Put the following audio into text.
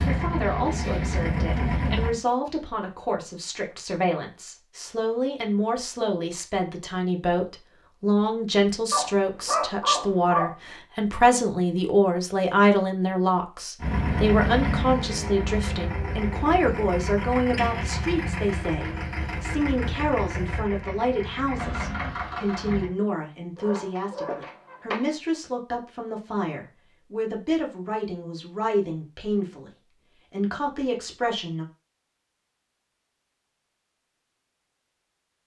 Her father also observed it, and resolved upon a course of strict surveillance. Slowly and more slowly sped the tiny boat. Long, gentle strokes touched the water, and presently the oars lay idle in their locks. They were unconsciously drifting. And choir boys are going about the streets, they say, singing carols in front of the lighted houses, continued Nora enthusiastically. Her mistress looked up from the fire, where the bit of writing was writhing painfully, and caught the expression